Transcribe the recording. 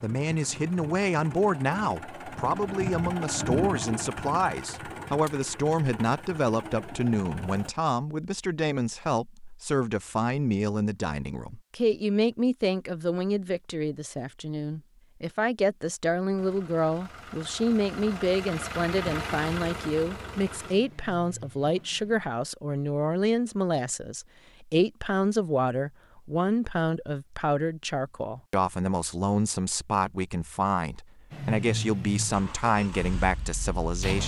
The man is hidden away on board now, probably among the stores and supplies. However, the storm had not developed up to noon when Tom, with Mr. Damon's help, served a fine meal in the dining room. Kate, you make me think of the Winged Victory this afternoon. If I get this darling little girl, will she make me big and splendid and fine like you? Mix 8 pounds of light sugar house or New Orleans molasses, 8 pounds of water, 1 pound of powdered charcoal. Off in the most lonesome spot we can find. And I guess you'll be some time getting back to civilization.